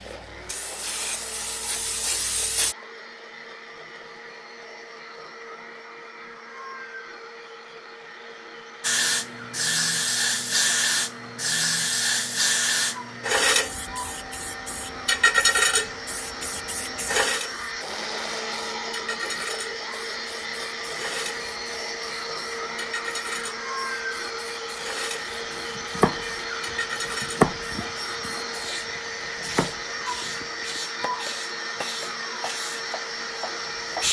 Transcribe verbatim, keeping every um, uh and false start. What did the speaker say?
(no speech)